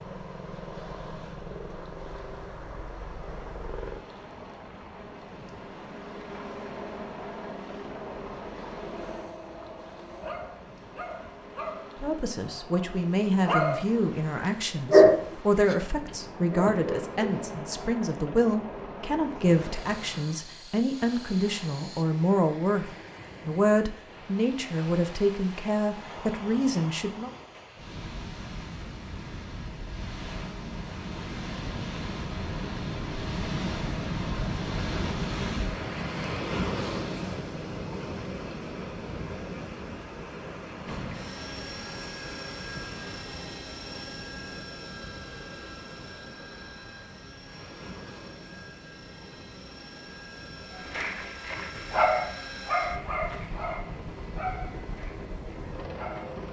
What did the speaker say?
Purposes which we may have in view in our actions, or their effects regarded as ends and springs of the will, cannot give to actions any unconditional or moral worth. In a word, nature would have taken care that reason should not